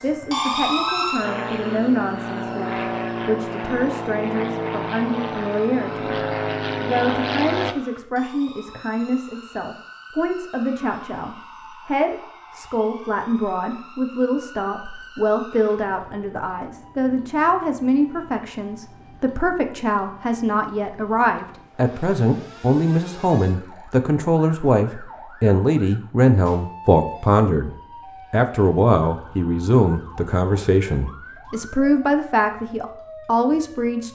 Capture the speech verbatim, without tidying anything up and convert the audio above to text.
This is the technical term for the no-nonsense way, which deters strangers from undue familiarity, though to friends his expression is kindness itself. Points of the Chow Chow: head, skull flat and broad, with little stop, well filled out under the eyes. Though the Chow has many perfections, the perfect Chow has not yet arrived. At present, only Missus Homan, the controller's wife, and Lady Rehnhjelm. Falk pondered. After a while, he resumed the conversation. Is proved by the fact that he always breeds